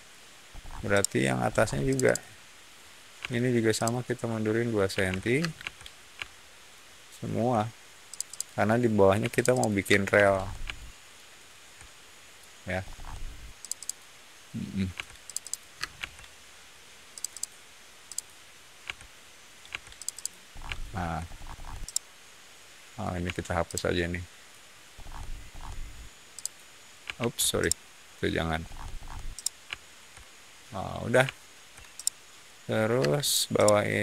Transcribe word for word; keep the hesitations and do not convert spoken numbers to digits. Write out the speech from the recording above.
Berarti yang atasnya juga, ini juga sama, kita mundurin dua sentimeter semua, karena di bawahnya kita mau bikin rel ya. Mm-mm. Nah, oh, ini kita hapus aja nih. Ups, sorry, itu jangan. Oh, udah. Terus bawain